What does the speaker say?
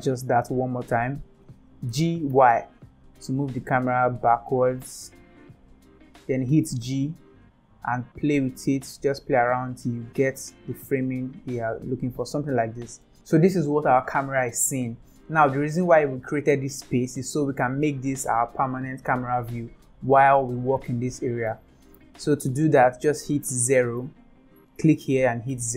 just that one more time. GY to move the camera backwards. Then hit G and play with it. Just play around till you get the framing you are looking for, something like this. So this is what our camera is seeing. Now the reason why we created this space is so we can make this our permanent camera view while we work in this area. So to do that, just hit 0, click here and hit 0.